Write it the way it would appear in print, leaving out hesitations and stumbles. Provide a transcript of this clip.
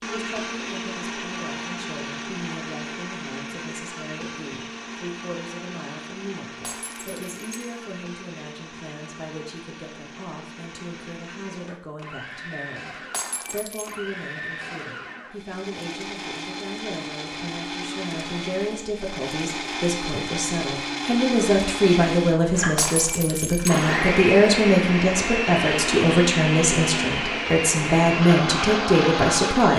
This technique will give us clean wife and children who may have left in the hands of Mrs. Harriet B., 3/4 of a mile from Newmarket. It was easier for him to imagine plans by which he could get them off than to incur the hazard of going back to Maryland. Therefore he remained in freedom. He found an agent of the Underground Railroad, and after showing through various difficulties, this point was settled. Henry was left free by the will of his mistress, Elizabeth Maud, but the heirs were making desperate efforts to overturn this instrument. It some bad men to take David by surprise